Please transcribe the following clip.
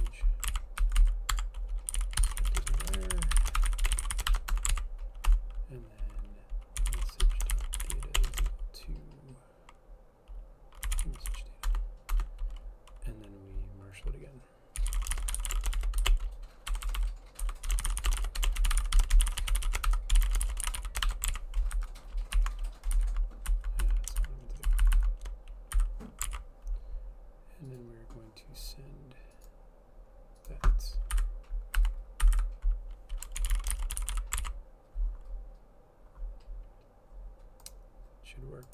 And then message.data is equal to message data. And then we marshal it again. And then we're going to send that. Should work.